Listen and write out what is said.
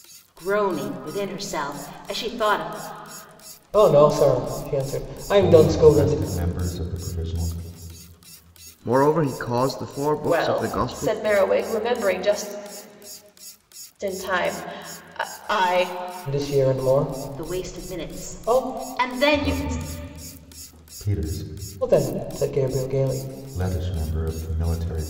groaning within herself as she thought of it. "Oh no, sir," she answered. "I am done schooling." Members of the provisional. Moreover, he caused the 4 books of the Gospel. Said Merriwig, remembering just in time. This year and more. The wasted minutes. Oh. And then you can... Peters. Well then, said Gabriel gaily. Lettish member of the military